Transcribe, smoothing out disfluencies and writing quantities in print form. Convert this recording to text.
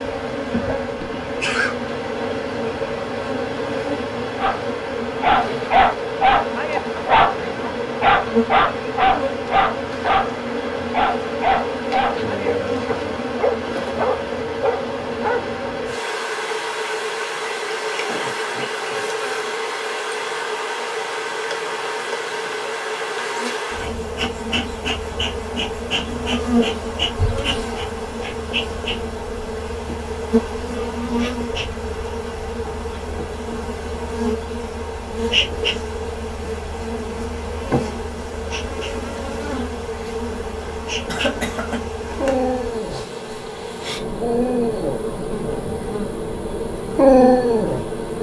(no speech)